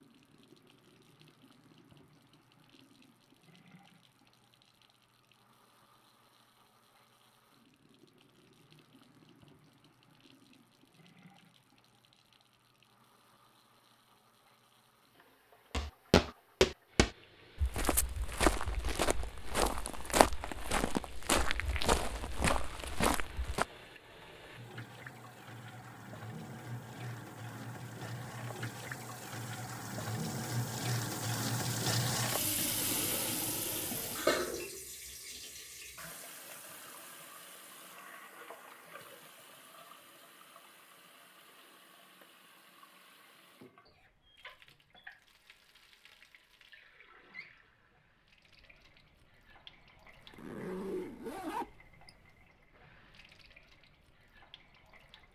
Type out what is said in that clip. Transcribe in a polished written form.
(no speech)